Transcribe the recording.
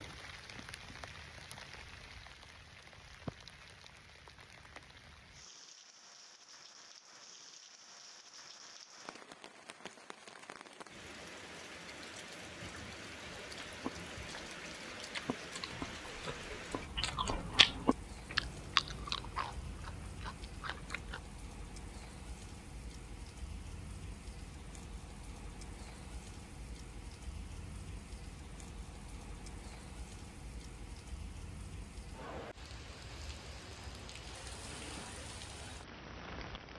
(no speech)